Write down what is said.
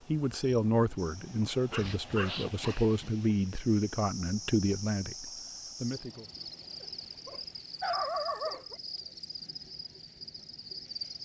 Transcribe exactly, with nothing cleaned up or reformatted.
He would sail northward in search of the strait that was supposed to lead through the continent to the Atlantic. The mythical